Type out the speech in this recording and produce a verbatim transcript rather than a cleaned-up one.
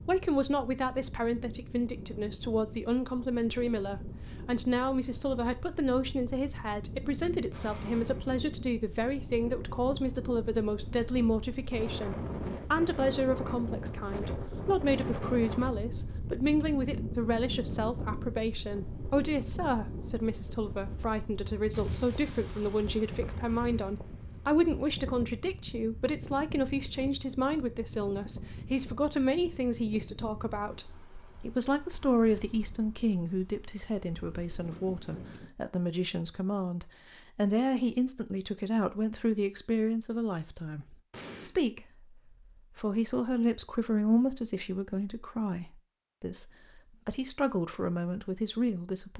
Wakem was not without this parenthetic vindictiveness towards the uncomplimentary Miller, and now Missus Tulliver had put the notion into his head, it presented itself to him as a pleasure to do the very thing that would cause Mister Tulliver the most deadly mortification, and a pleasure of a complex kind, not made up of crude malice, but mingling with it the relish of self-approbation. "Oh dear sir," said Missus Tulliver, frightened at a result so different from the one she had fixed her mind on. "I wouldn't wish to contradict you, but it's like enough he's changed his mind with this illness. He's forgotten many things he used to talk about." It was like the story of the Eastern king who dipped his head into a basin of water at the magician's command, and ere he instantly took it out went through the experience of a lifetime. "Speak," for he saw her lips quivering almost as if she were going to cry. This, that he struggled for a moment with his real disappointment.